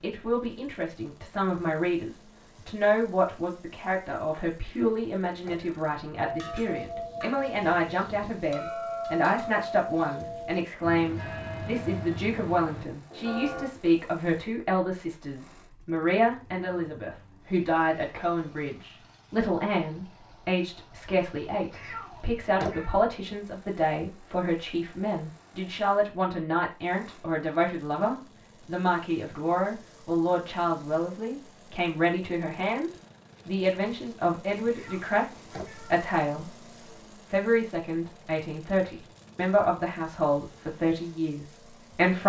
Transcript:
It will be interesting to some of my readers to know what was the character of her purely imaginative writing at this period. Emily and I jumped out of bed, and I snatched up one and exclaimed, "This is the Duke of Wellington." She used to speak of her 2 elder sisters, Maria and Elizabeth, who died at Cowan Bridge. Little Anne, aged scarcely 8, picks out the politicians of the day for her chief men. Did Charlotte want a knight-errant or a devoted lover? The Marquis of Douro or Lord Charles Wellesley came ready to her hand. The Adventures of Edward de Crasse, a Tale, February 2nd, 1830. Member of the household for 30 years. And